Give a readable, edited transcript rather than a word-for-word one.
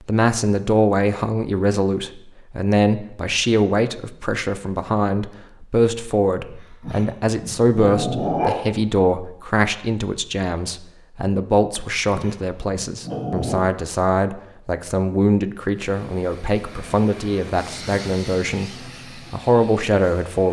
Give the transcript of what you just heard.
The mass in the doorway hung irresolute, and then, by sheer weight of pressure from behind, burst forward, and as it so burst, the heavy door crashed into its jambs, and the bolts were shot into their places, from side to side, like some wounded creature on the opaque profundity of that stagnant ocean. A horrible shadow had fallen